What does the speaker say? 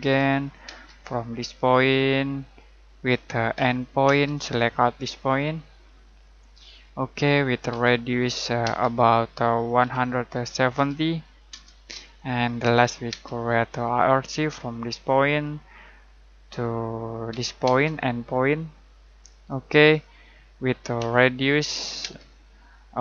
again from this point with the endpoint. Select out this point. Okay, with the radius about 170, and the last we create the IRC from this point to this point, endpoint. Okay, with the radius